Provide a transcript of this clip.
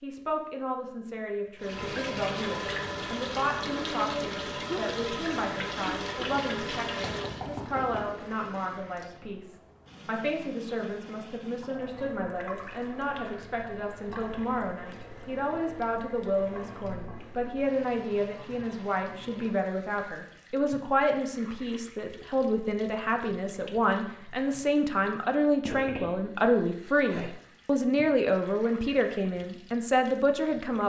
He spoke in all the sincerity of truth, and Isabel knew it, and the thought soon crossed her that with him by her side, her loving protector, Miss Carlyle could not mar her life's peace. "I fancy the servants must have misunderstood my letter, and not have expected us until tomorrow night." He had always bowed to the will of Miss Corny, but he had an idea that he and his wife should be better without her. It was a quietness and peace that held within it a happiness at one and the same time utterly tranquil and utterly free. It was nearly over when Peter came in, and said the butcher had come up